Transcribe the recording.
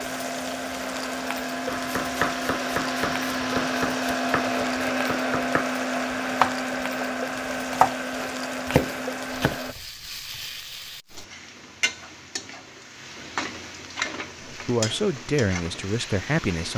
Who are so daring as to risk their happiness